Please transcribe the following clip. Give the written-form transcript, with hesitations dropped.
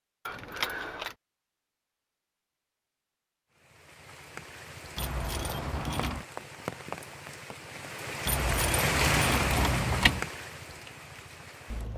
(no speech)